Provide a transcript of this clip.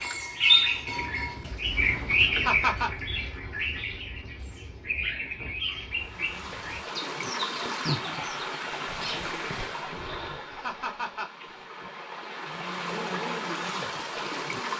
(no speech)